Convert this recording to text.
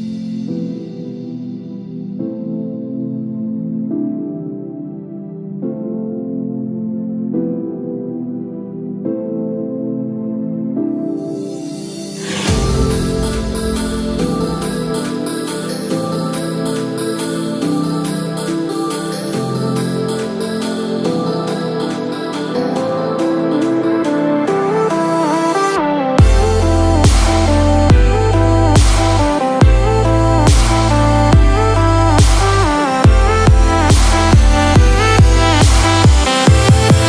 (no speech)